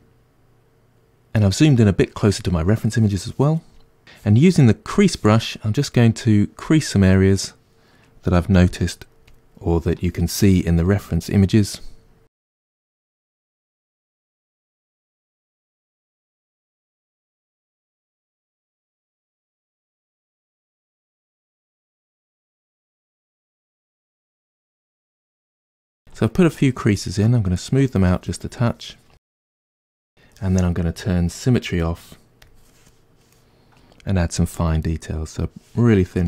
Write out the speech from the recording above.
And I've zoomed in a bit closer to my reference images as well. And using the crease brush, I'm just going to crease some areas that I've noticed or that you can see in the reference images. So I've put a few creases in. I'm going to smooth them out just a touch. And then I'm going to turn symmetry off and add some fine details. So really thin